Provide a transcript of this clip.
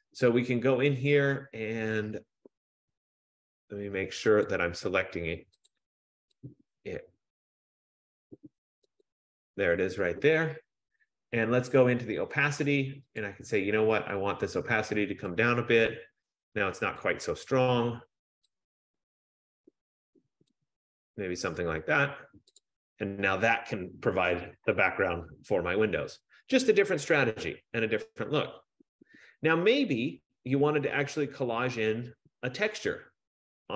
So we can go in here and let me make sure that I'm selecting it. There it is right there. And let's go into the opacity. And I can say, you know what? I want this opacity to come down a bit. Now it's not quite so strong. Maybe something like that. And now that can provide the background for my windows. Just a different strategy and a different look. Now, maybe you wanted to actually collage in a texture